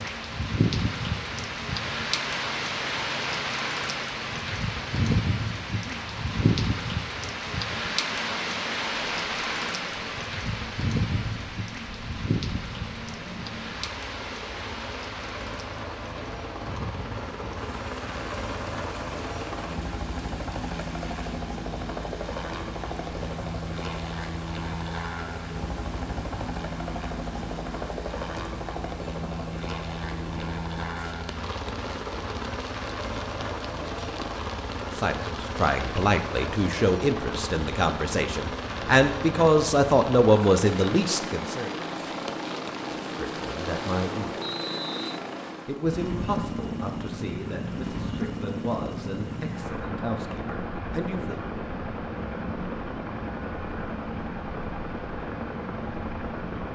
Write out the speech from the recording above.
Silence, trying politely to show interest in the conversation, and because I thought no one was in the least concerned, Strickland at my ear. It was impossible not to see that Mrs. Strickland was an excellent housekeeper, and you felt